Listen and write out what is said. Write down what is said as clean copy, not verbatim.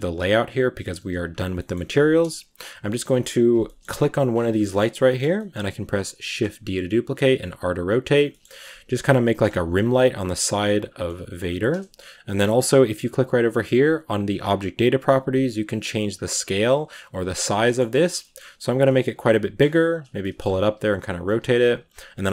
the layout here because we are done with the materials. I'm just going to click on one of these lights right here, and I can press Shift D to duplicate and R to rotate. Just kind of make like a rim light on the side of Vader. And then also, if you click right over here on the object data properties, you can change the scale or the size of this. So I'm going to make it quite a bit bigger, maybe pull it up there and kind of rotate it. And then